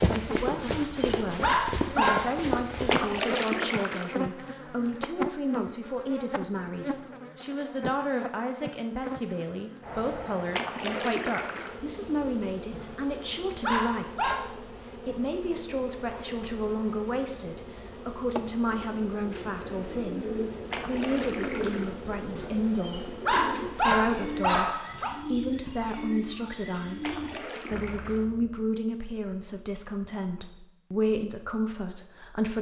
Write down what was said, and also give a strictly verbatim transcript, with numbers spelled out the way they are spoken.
If we were to consider work, we had a very nice big hall with a dog children, only two or three months before Edith was married. She was the daughter of Isaac and Betsy Bailey, both colored and quite dark. Missus Murray made it, and it's sure to be right. It may be a straw's breadth shorter or longer waisted, according to my having grown fat or thin. They needed this gleam of brightness indoors, for out of doors, even to their uninstructed eyes, there was a gloomy brooding appearance of discontent, way into comfort, and for